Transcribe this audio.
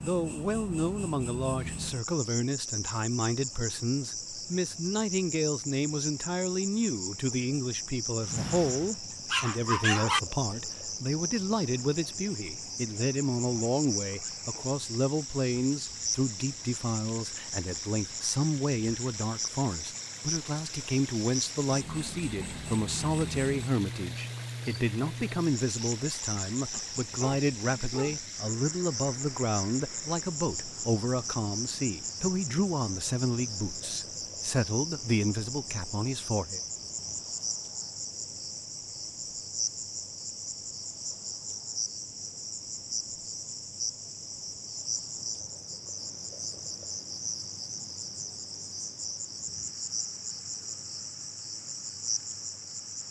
Though well known among a large circle of earnest and high-minded persons, Miss Nightingale's name was entirely new to the English people as a whole, and everything else apart. They were delighted with its beauty. It led him on a long way, across level plains, through deep defiles, and at length some way into a dark forest. But at last he came to whence the light proceeded, from a solitary hermitage. It did not become invisible this time, but glided rapidly, a little above the ground, like a boat over a calm sea, till he drew on the 7-league boots, settled the invisible cap on his forehead.